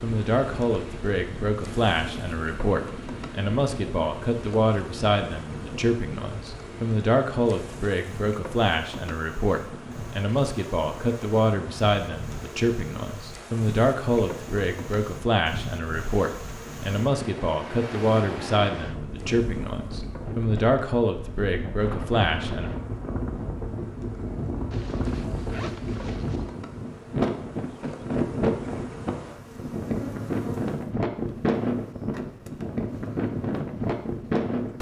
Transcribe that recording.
From the dark hull of the brig broke a flash and a report, and a musket ball cut the water beside them with a chirping noise. From the dark hull of the brig broke a flash and a report, and a musket ball cut the water beside them with a chirping noise. From the dark hull of the brig broke a flash and a report, and a musket ball cut the water beside them with a chirping noise. From the dark hull of the brig broke a flash and a